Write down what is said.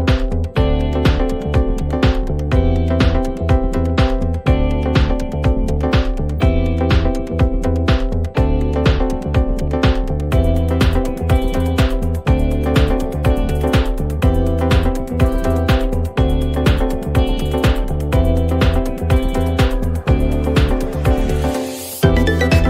(no speech)